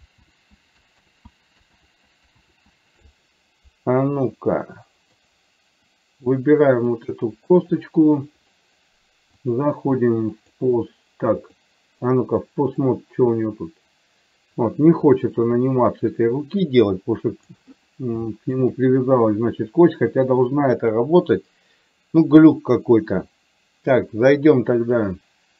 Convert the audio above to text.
А ну-ка. Выбираем вот эту косточку. Заходим в пост. Так. А ну-ка, в постмод, что у него тут? Вот, не хочет он анимацию этой руки делать, потому что к нему привязалась, значит, кость, хотя должна это работать. Ну, глюк какой-то. Так, зайдем тогда